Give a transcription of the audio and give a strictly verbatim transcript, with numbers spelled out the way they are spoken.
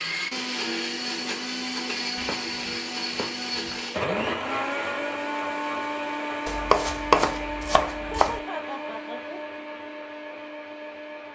(no speech)